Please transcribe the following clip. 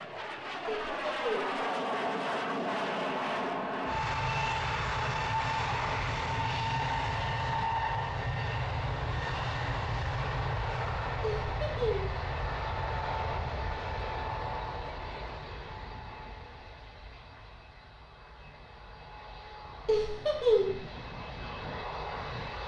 (no speech)